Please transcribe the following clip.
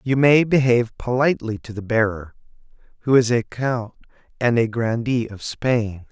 You may behave politely to the bearer, who is a count and a grandee of Spain.